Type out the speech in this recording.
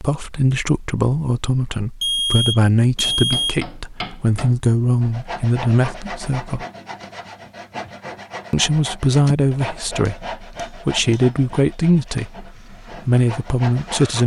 Puffed, indestructible automaton, bred by nature to be kicked when things go wrong in the domestic circle. Her function was to preside over history, which she did with great dignity. Many of the prominent citizens